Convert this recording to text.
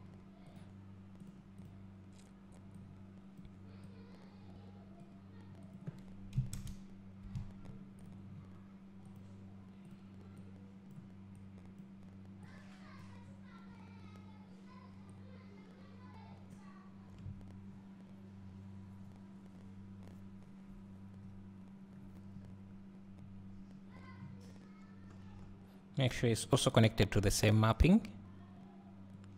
Make sure it's also connected to the same mapping.